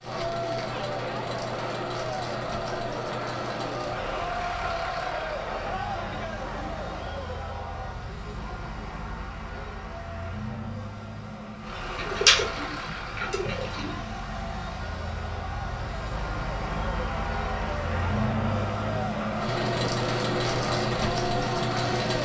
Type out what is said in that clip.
(no speech)